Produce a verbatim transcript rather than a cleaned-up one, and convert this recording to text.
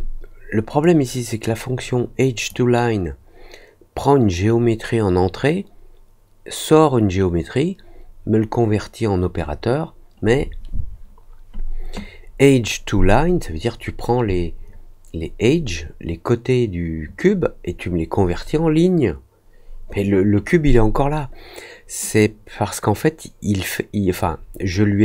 Le problème ici, c'est que la fonction HToLine prend une géométrie en entrée, sort une géométrie, me le convertit en opérateur, mais HToLine, ça veut dire tu prends les, les edges, les côtés du cube, et tu me les convertis en ligne. Mais le, le cube, il est encore là. C'est parce qu'en fait, il fait, il, enfin, je lui